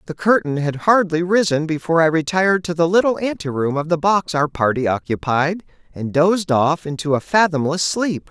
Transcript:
The curtain had hardly risen before I retired to the little anteroom of the box our party occupied, and dozed off into a fathomless sleep.